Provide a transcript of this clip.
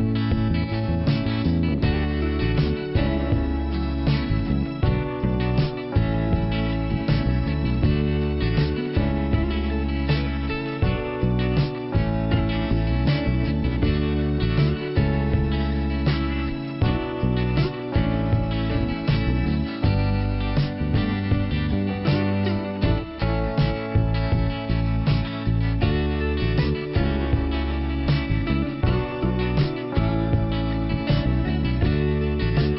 (no speech)